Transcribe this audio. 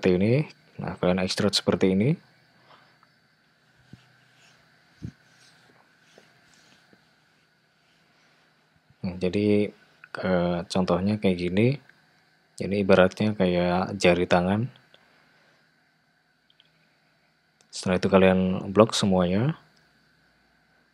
seperti ini. Nah, kalian ekstrak seperti ini. Nah, jadi contohnya kayak gini. Ini ibaratnya kayak jari tangan. Setelah itu kalian blok semuanya.